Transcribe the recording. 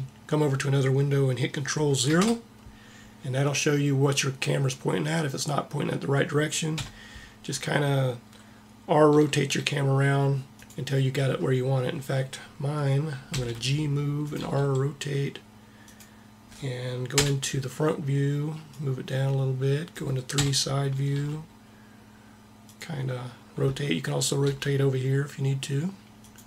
come over to another window and hit Control 0, and that'll show you what your camera's pointing at. If it's not pointing at the right direction, just kind of rotate your camera around until you got it where you want it. In fact, mine, I'm going to G move and R rotate and go into the front view, move it down a little bit, go into 3 side view, kind of rotate. You can also rotate over here if you need to.